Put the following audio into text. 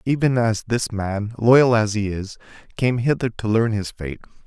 even as this man, loyal as he is, came hither to learn his fate.